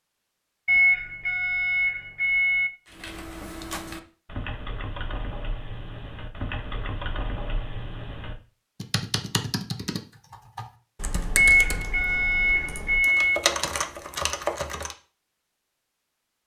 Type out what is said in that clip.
(no speech)